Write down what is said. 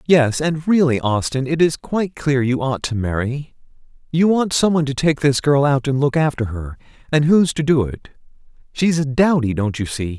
Yes, and really, Austin, it is quite clear you ought to marry. You want someone to take this girl out and look after her, and who's to do it? She's a dowdy, don't you see?